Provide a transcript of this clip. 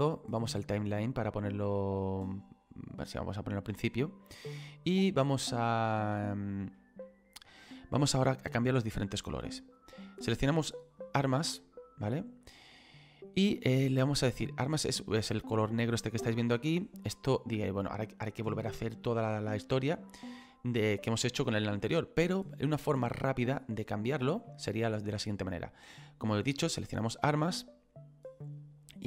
Vamos al timeline para ponerlo... Vamos a ponerlo al principio. Y vamos ahora a cambiar los diferentes colores. Seleccionamos armas, ¿vale? Y le vamos a decir, armas es el color negro este que estáis viendo aquí. Esto, bueno, ahora hay que volver a hacer toda la historia que hemos hecho con el anterior, pero una forma rápida de cambiarlo sería de la siguiente manera. Como he dicho, seleccionamos armas